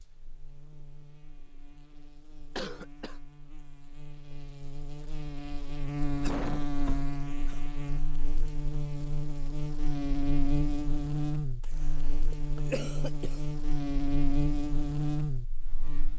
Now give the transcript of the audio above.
(no speech)